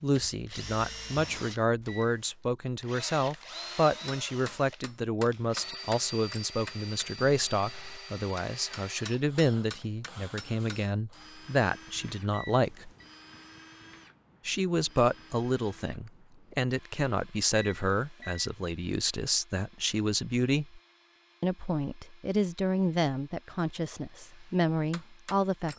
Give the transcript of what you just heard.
Lucy did not much regard the word spoken to herself, but when she reflected that a word must also have been spoken to Mr. Greystock, otherwise how should it have been that he never came again, that she did not like. She was but a little thing, and it cannot be said of her, as of Lady Eustace, that she was a beauty. In a point, it is during them that consciousness, memory, all the faculties